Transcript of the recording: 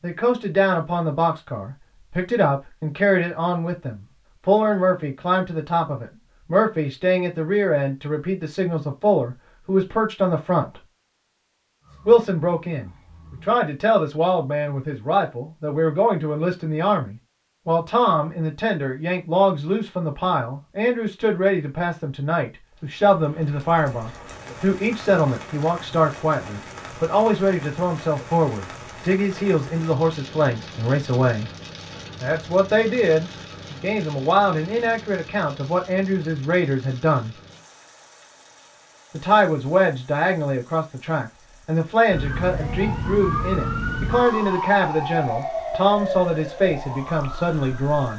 They coasted down upon the box-car, picked it up, and carried it on with them. Fuller and Murphy climbed to the top of it, Murphy staying at the rear end to repeat the signals of Fuller, who was perched on the front. Wilson broke in. "We tried to tell this wild man with his rifle that we were going to enlist in the army." While Tom, in the tender, yanked logs loose from the pile, Andrews stood ready to pass them to Knight, who shoved them into the firebox. Through each settlement he walked Stark quietly, but always ready to throw himself forward, dig his heels into the horse's flanks, and race away. That's what they did. It gave them a wild and inaccurate account of what Andrews' raiders had done. The tie was wedged diagonally across the track, and the flange had cut a deep groove in it. He climbed into the cab of the general. Tom saw that his face had become suddenly drawn.